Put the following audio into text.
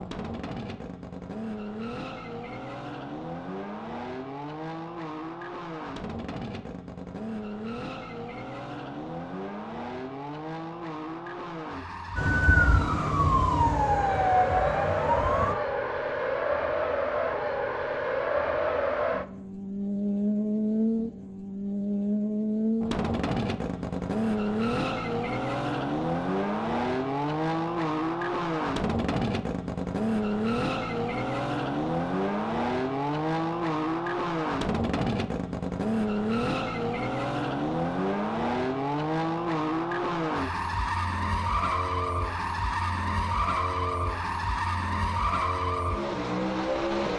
(no speech)